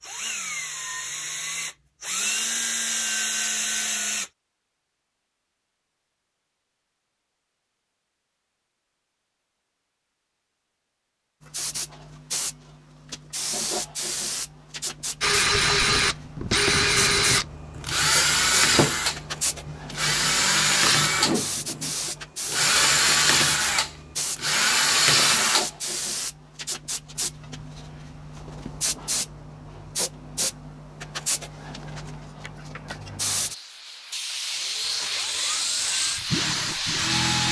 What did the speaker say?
(no speech)